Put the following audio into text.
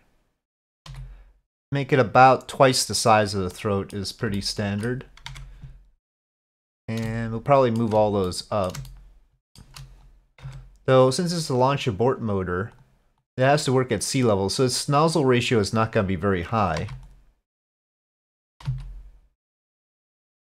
Make it about twice the size of the throat is pretty standard. And we'll probably move all those up. Though, since it's a launch abort motor, it has to work at sea level, so its nozzle ratio is not going to be very high.